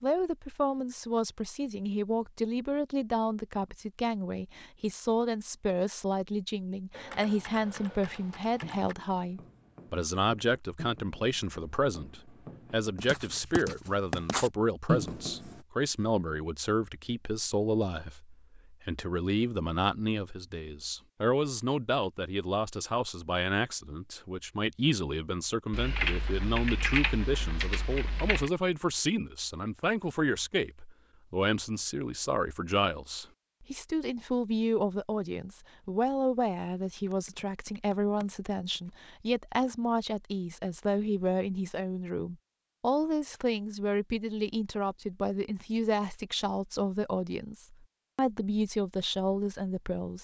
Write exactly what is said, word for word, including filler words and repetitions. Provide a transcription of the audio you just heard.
While the performance was proceeding he walked deliberately down the carpeted gangway, his sword and spurs slightly jingling, and his handsome perfumed head held high. But as an object of contemplation for the present, as objective spirit rather than corporeal presence, Grace Melbury would serve to keep his soul alive, and to relieve the monotony of his days. There was no doubt that he had lost his houses by an accident, which might easily have been circumvented if he had known the true conditions of his holding. Almost as if I had foreseen this, and I'm thankful for your escape, though I am sincerely sorry for Giles. He stood in full view of the audience, well aware that he was attracting everyone's attention, yet as much at ease as though he were in his own room. All these things were repeatedly interrupted by the enthusiastic shouts of the audience. The beauty of the shoulders and the pearls,